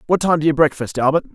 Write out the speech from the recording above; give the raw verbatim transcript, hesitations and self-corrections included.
What time do you breakfast, Albert?